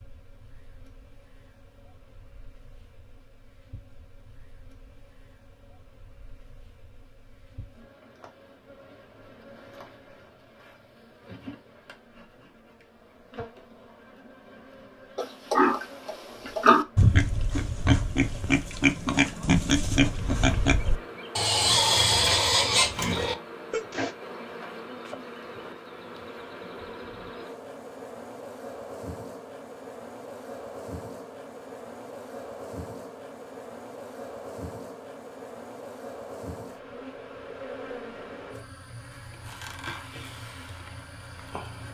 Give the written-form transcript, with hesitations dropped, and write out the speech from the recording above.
(no speech)